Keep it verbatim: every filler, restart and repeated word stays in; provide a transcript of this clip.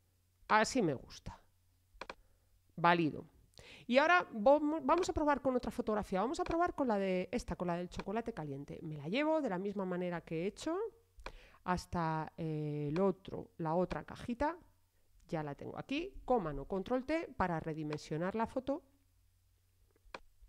Así me gusta. Válido. Y ahora vamos a probar con otra fotografía. Vamos a probar con la de esta, con la del chocolate caliente. Me la llevo de la misma manera que he hecho hasta eh, el otro, la otra cajita. Ya la tengo aquí. Con mano, control T para redimensionar la foto.